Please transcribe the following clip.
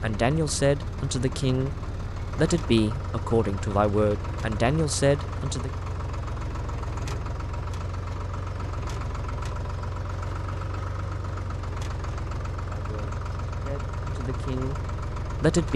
And Daniel said unto the king, Let it be according to thy word. And Daniel said unto the king, Let it be